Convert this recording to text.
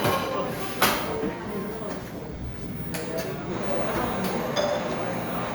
(no speech)